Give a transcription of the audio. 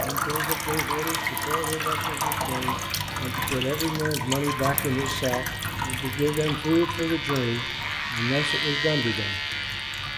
until the day voters declare their budget this day, and to put every man's money back in his sack, and to give them food for the journey, and thus it was done to them.